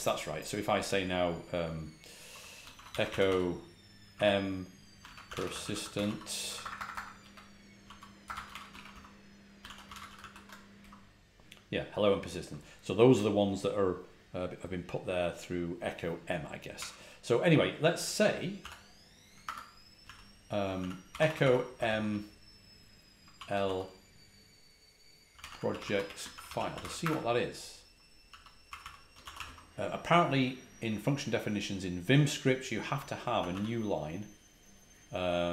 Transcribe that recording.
So that's right. So if I say now echo m persistent hello and persistent. So those are the ones that are have been put there through echo m, I guess. So anyway, let's say echo m l projects file to see what that is. Apparently in function definitions in Vim scripts you have to have a new line